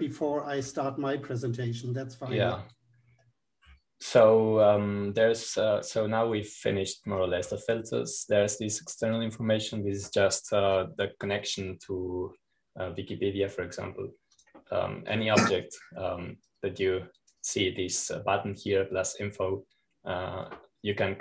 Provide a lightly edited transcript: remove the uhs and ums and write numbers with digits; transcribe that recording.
before I start my presentation. That's fine. Yeah. So so now we've finished more or less the filters. There's this external information. This is just the connection to Wikipedia, for example. Any object that you see this button here plus info, you can